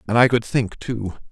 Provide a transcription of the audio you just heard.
And I could think, too.